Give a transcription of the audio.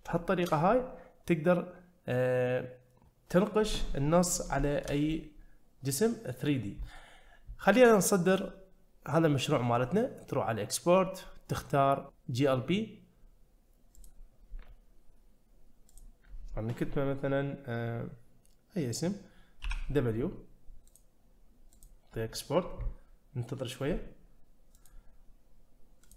بهالطريقة هاي تقدر تنقش النص على أي جسم 3D. خلينا نصدر هذا المشروع مالتنا. تروح على اكسبورت، تختار GLP، نكتبه مثلا اي اسم W، اكسبورت، ننتظر شوية.